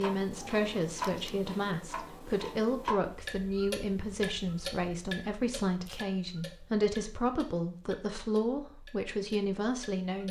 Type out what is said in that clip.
The immense treasures which he had amassed could ill brook the new impositions raised on every slight occasion, and it is probable that the flaw, which was universally known